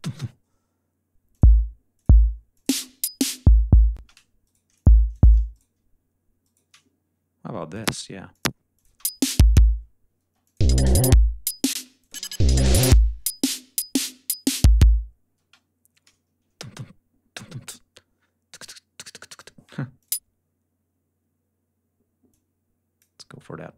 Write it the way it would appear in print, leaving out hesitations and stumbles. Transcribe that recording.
How about this? Yeah. Let's go for that.